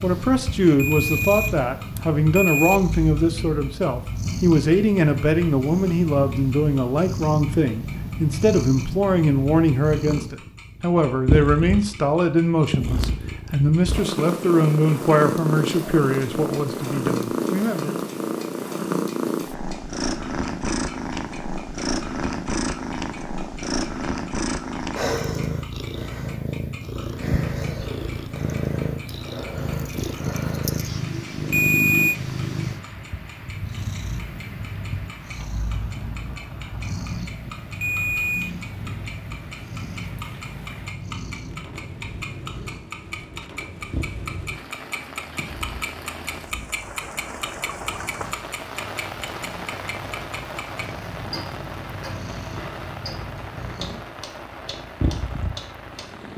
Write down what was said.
What oppressed Jude was the thought that, having done a wrong thing of this sort himself, he was aiding and abetting the woman he loved in doing a like wrong thing, instead of imploring and warning her against it. However, they remained stolid and motionless, and the mistress left the room to inquire from her superiors what was to be done. Remember,